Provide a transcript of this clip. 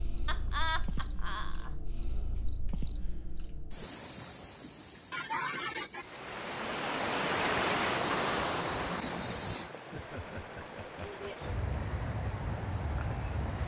Hindi.